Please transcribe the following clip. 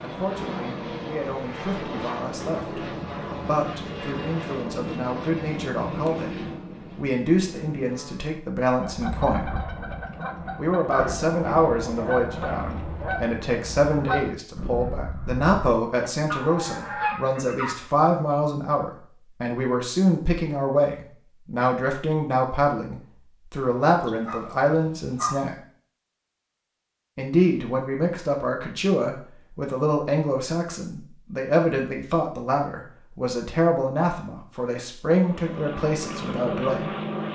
Unfortunately, we had only 50 of us left. But, through the influence of the now good-natured alcalde, we induced the Indians to take the balance in coin. We were about 7 hours in the voyage down, and it takes 7 days to pull back. The Napo at Santa Rosa runs at least 5 miles an hour, and we were soon picking our way, now drifting, now paddling, through a labyrinth of islands and snags. Indeed, when we mixed up our Quichua with a little Anglo-Saxon, they evidently thought the latter was a terrible anathema, for they sprang to their places without delay.